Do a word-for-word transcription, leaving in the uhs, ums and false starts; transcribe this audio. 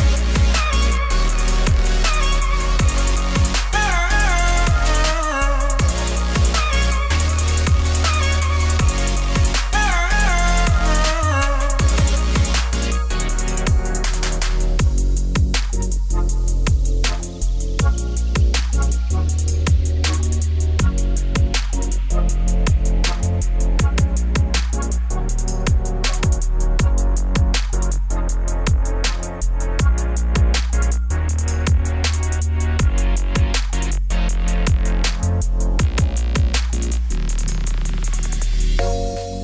(no speech)